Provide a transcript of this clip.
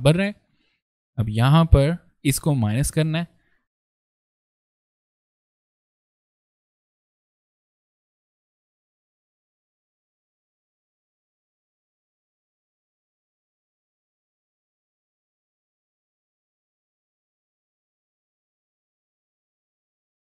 बन रहा है। अब यहाँ पर इसको माइनस करना है,